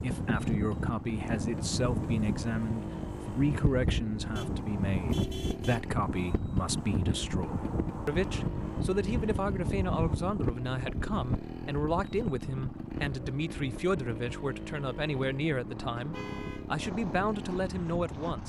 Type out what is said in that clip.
If after your copy has itself been examined, 3 corrections have to be made, that copy must be destroyed. So that even if Agrafena Alexandrovna had come and were locked in with him, and Dmitri Fyodorovich were to turn up anywhere near at the time, I should be bound to let him know at once.